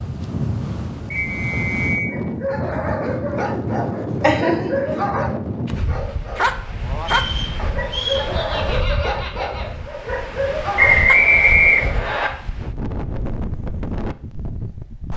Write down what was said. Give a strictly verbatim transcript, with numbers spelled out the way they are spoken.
(no speech)